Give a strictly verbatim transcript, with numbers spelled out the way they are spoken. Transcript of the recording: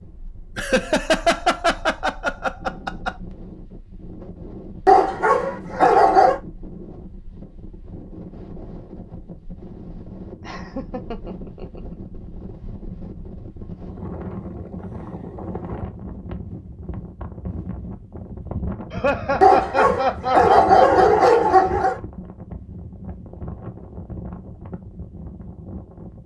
(no speech)